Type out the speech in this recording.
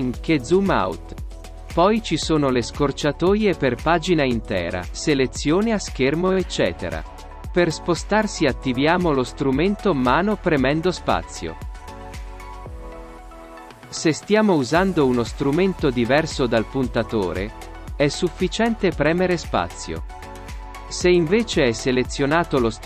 che zoom out. Poi ci sono le scorciatoie per pagina intera, selezione a schermo eccetera. Per spostarsi attiviamo lo strumento mano premendo spazio. Se stiamo usando uno strumento diverso dal puntatore, è sufficiente premere spazio. Se invece è selezionato lo strumento